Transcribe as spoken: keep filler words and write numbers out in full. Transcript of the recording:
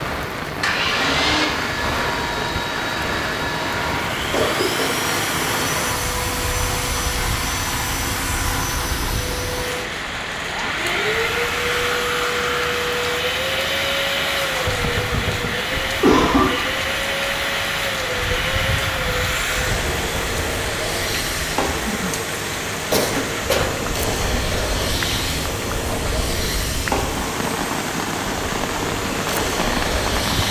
(no speech)